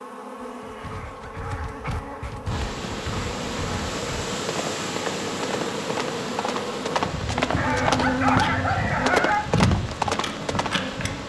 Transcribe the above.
(no speech)